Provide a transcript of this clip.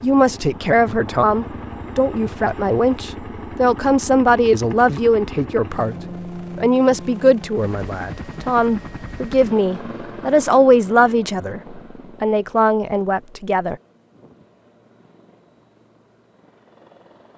You must take care of her, Tom. Don't you fret, my wench. There'll come somebody as'll love you and take your part. And you must be good to her, my lad. Tom, forgive me. Let us always love each other. And they clung and wept together.